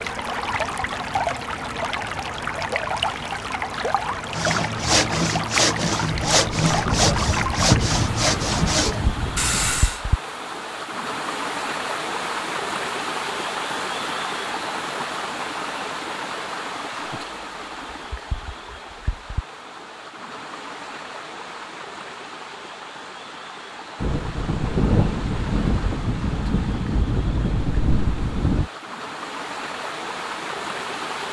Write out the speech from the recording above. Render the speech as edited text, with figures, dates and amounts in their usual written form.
(no speech)